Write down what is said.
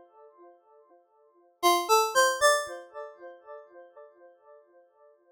(no speech)